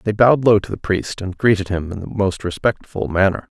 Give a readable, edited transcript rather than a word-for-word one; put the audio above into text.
They bowed low to the priest and greeted him in the most respectful manner.